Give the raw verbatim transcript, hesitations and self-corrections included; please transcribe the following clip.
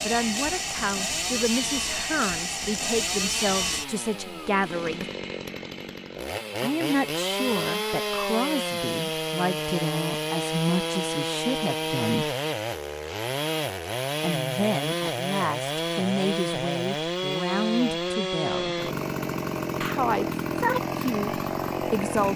But on what account do the Missus Hearns betake themselves to such gatherings? I am not sure that Crosby liked it all as much as he should have been. And then, at last, he made his way round to Belle. How I thank you, exulted